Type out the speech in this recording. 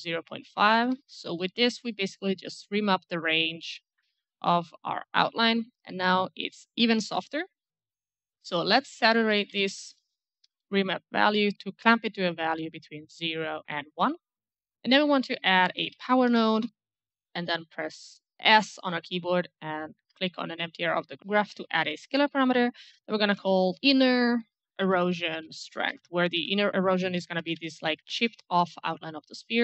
0.5. So with this, we basically just remap the range of our outline, and now it's even softer. So let's saturate this remap value to clamp it to a value between 0 and 1. And then we want to add a power node, and then press S on our keyboard and click on an empty area of the graph to add a scalar parameter that we're going to call inner erosion strength, where the inner erosion is going to be this like chipped off outline of the sphere.